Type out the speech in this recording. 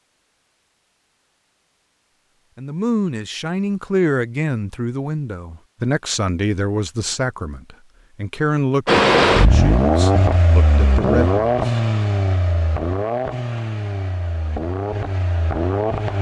And the moon is shining clear again through the window. The next Sunday there was the sacrament, and Karen looked at the red shoes, looked at the red ones.